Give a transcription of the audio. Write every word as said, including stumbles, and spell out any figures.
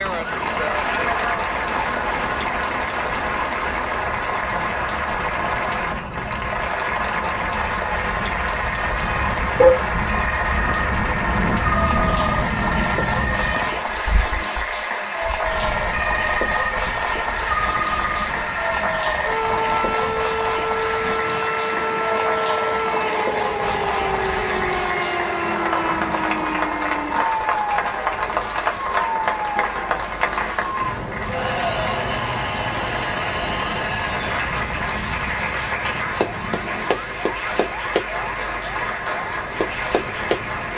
(no speech)